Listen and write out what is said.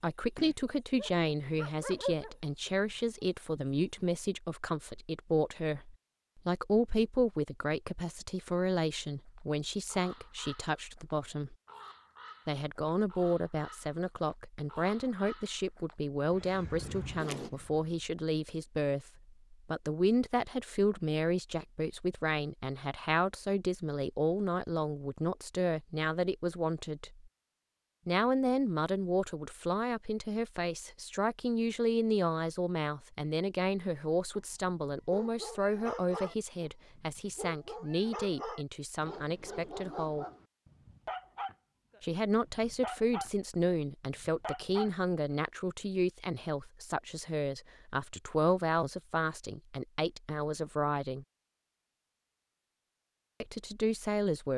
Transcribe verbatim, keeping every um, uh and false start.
I quickly took it to Jane, who has it yet, and cherishes it for the mute message of comfort it brought her. Like all people with a great capacity for elation, when she sank, she touched the bottom. They had gone aboard about seven o'clock, and Brandon hoped the ship would be well down Bristol Channel before he should leave his berth. But the wind that had filled Mary's jackboots with rain and had howled so dismally all night long would not stir now that it was wanted. Now and then mud and water would fly up into her face, striking usually in the eyes or mouth, and then again her horse would stumble and almost throw her over his head as he sank knee-deep into some unexpected hole. She had not tasted food since noon, and felt the keen hunger natural to youth and health such as hers, after twelve hours of fasting and eight hours of riding. Expected to do sailor's work.